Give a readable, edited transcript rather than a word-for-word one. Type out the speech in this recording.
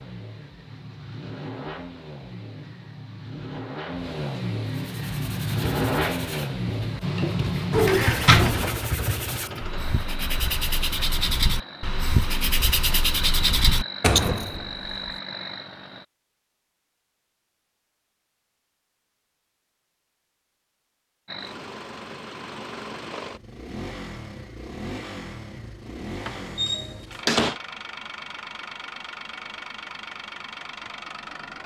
(no speech)